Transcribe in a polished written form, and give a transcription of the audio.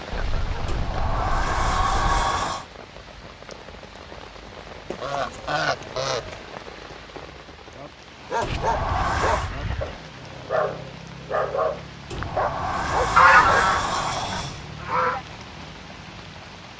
(no speech)